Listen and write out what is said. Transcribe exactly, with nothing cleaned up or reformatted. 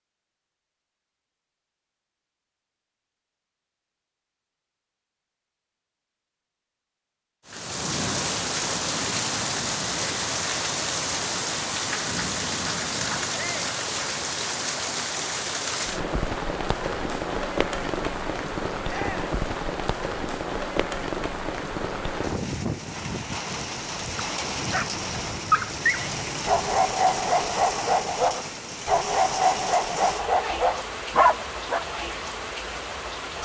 (no speech)